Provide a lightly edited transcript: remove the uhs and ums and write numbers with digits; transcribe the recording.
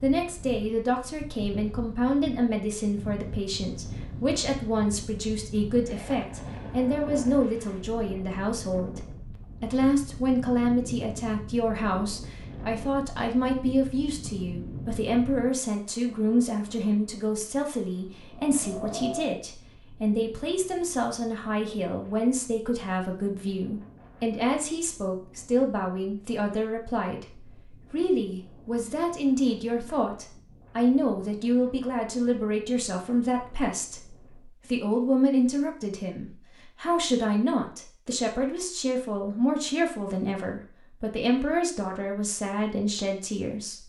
The next day, the doctor came and compounded a medicine for the patient, which at once produced a good effect, and there was no little joy in the household. At last, when calamity attacked your house, I thought I might be of use to you, but the emperor sent 2 grooms after him to go stealthily and see what he did, and they placed themselves on a high hill whence they could have a good view. And as he spoke, still bowing, the other replied, "Really, was that indeed your thought? I know that you will be glad to liberate yourself from that pest." The old woman interrupted him. "How should I not?" The shepherd was cheerful, more cheerful than ever, but the emperor's daughter was sad and shed tears.